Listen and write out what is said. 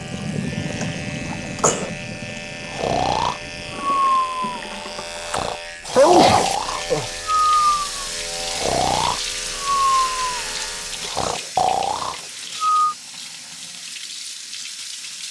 (no speech)